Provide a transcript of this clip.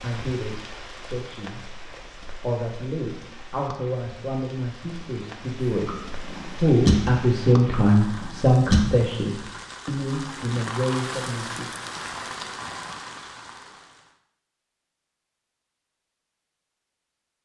until they touch you or that live afterwards running my sisters to do it, who at the same time some confessions in a way that makes it.